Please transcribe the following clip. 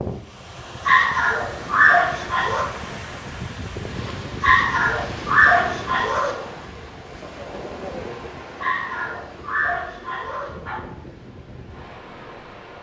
(no speech)